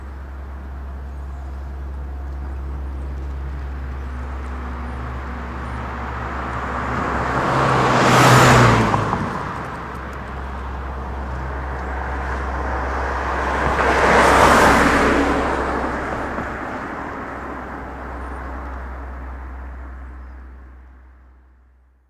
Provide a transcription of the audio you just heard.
(no speech)